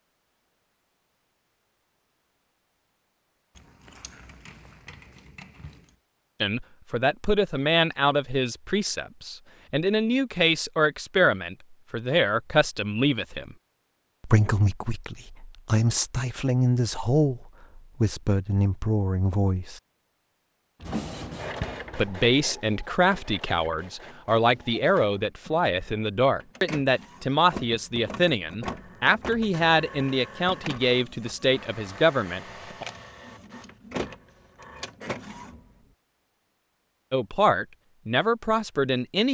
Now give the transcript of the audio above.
For that putteth a man out of his precepts, and in a new case or experiment, for there custom leaveth him. "Sprinkle me quickly, I am stifling in this hole," whispered an imploring voice. But base and crafty cowards are like the arrow that flieth in the dark. Written that Timotheus the Athenian, after he had in the account he gave to the state of his government, no part, never prospered in any